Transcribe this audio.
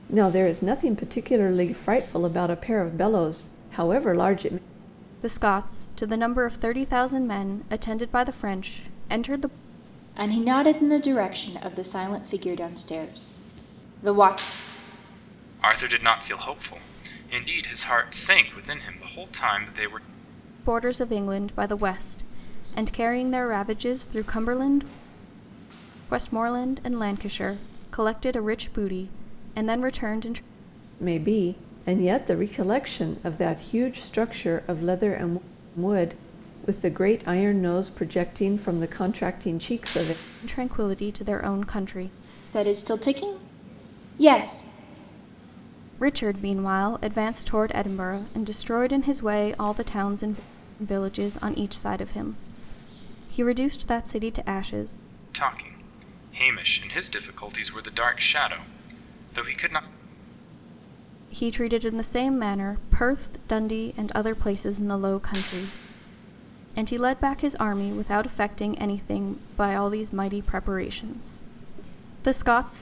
Now there is nothing particularly frightful about a pair of bellows, however large it may be. The Scots, to the number of 30,000 men, attended by the French, entered the... And he nodded in the direction of the silent figure downstairs. The watch... Arthur did not feel hopeful. Indeed, his heart sank within him the whole time that they were... borders of England by the west, and carrying their ravages through Cumberland, Westmoreland, and Lancashire, collected a rich booty, and then returned and... Maybe, and yet the recollection of that huge structure of leather and wood, with the great iron nose projecting from the contracting cheeks of it... tranquility to their own country. That is still ticking? Yes. Richard, meanwhile, advanced toward Edinburgh, and destroyed in his way all the towns and villages on each side of him. He reduced that city to ashes. Talking. Hamish and his difficulties were the dark shadow, though he could not... He treated in the same manner Perth, Dundee, and other places in the Low Countries, and he led back his army without effecting anything by all these mighty preparations. The Scots